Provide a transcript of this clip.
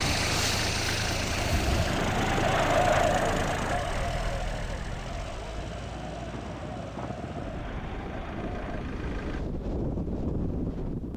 (no speech)